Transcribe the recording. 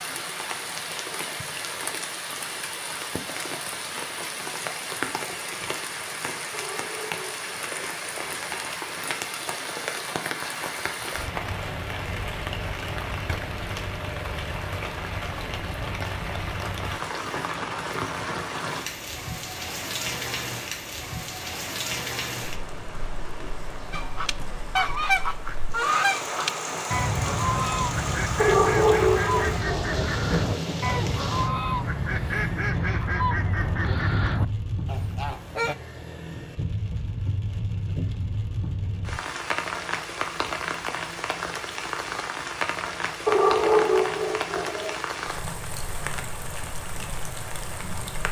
(no speech)